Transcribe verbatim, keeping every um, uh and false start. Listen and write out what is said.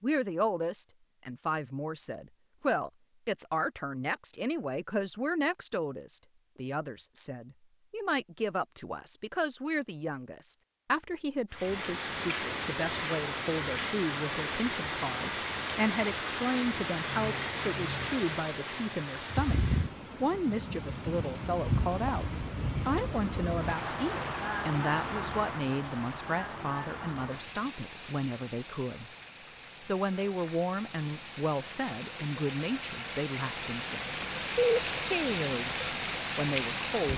"We're the oldest." And five more said, "Well, it's our turn next anyway, 'cause we're next oldest." The others said, "You might give up to us because we're the youngest." After he had told his pupils the best way to pull their food with their pinching claws, and had explained to them how it was chewed by the teeth in their stomachs, one mischievous little fellow called out, "I want to know about eels." And that was what made the muskrat father and mother stop it whenever they could. So when they were warm and well-fed and good-natured, they laughed and said, "Who cares?" When they were cold